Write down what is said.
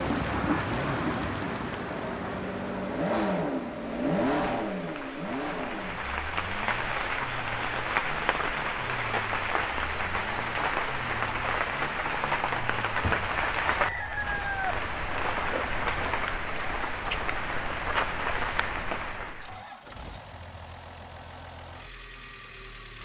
(no speech)